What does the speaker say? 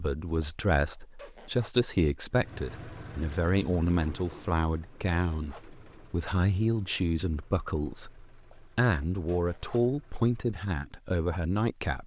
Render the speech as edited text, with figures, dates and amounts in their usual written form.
shepherd was dressed, just as he expected, in a very ornamental flowered gown, with high-heeled shoes and buckles, and wore a tall pointed hat over her nightcap.